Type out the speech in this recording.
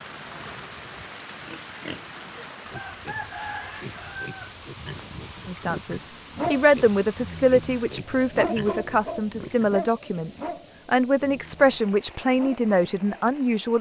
He read them with a facility which proved that he was accustomed to similar documents, and with an expression which plainly denoted an unusual